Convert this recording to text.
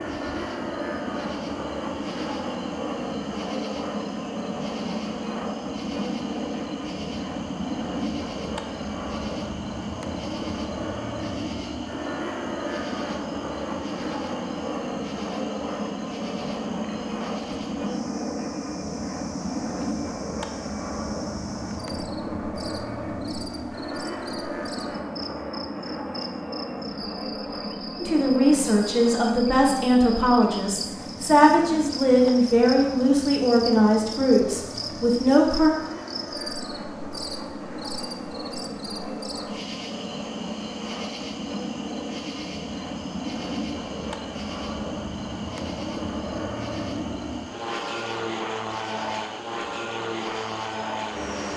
To the researches of the best anthropologists, savages live in very loosely organized groups, with no